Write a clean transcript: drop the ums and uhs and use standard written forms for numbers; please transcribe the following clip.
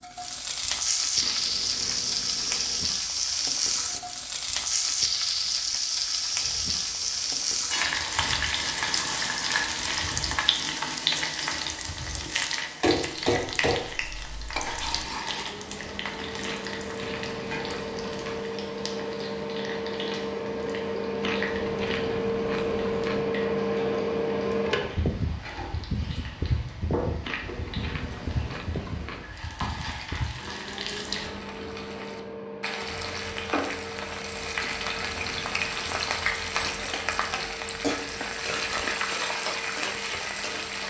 (no speech)